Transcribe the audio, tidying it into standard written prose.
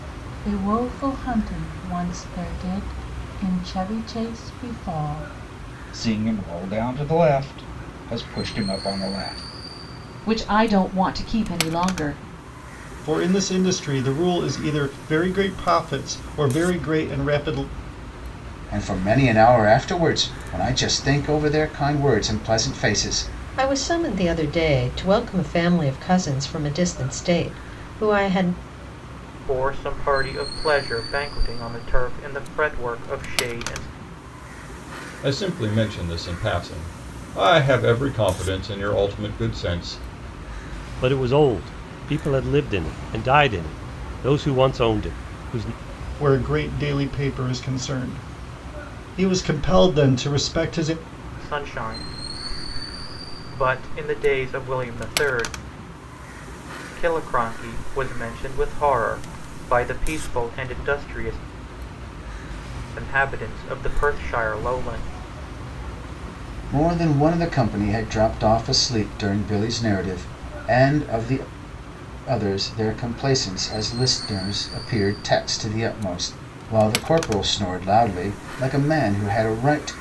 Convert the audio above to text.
A woeful hunting once there did in Chevy Chase befall. Seeing him roll down to the left has pushed him up on the left. Which I don't want to keep any longer. For in this industry, the rule is either very great profits or very great and rapid. And for many an hour afterwards, when I just think over their kind words and pleasant faces. I was summoned the other day to welcome a family of cousins from a distant state, who I had for some party of pleasure banqueting on the turf in the fretwork of shade and... I simply mention this in passing. I have every confidence in your ultimate good sense. But it was old. People had lived in it and died in it. Those who once owned it. Where a great daily paper is concerned. He was compelled then to respect his sunshine. But in the days of William III, Killiecrankie was mentioned with horror by the peaceful and industrious inhabitants of the Perthshire lowlands. More than one of the company had dropped off asleep during Billy's narrative, and of the others their complacence as listeners appeared taxed to the utmost, while the corporal snored loudly, like a man who had a right